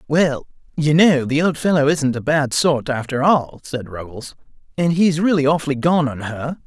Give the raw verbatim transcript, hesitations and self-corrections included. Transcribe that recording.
"Well, you know, the old fellow isn't a bad sort after all," said Ruggles, "and he's really awfully gone on her.